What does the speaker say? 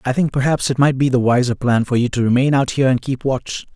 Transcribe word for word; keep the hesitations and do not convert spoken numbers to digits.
I think perhaps it might be the wiser plan for you to remain out here and keep watch.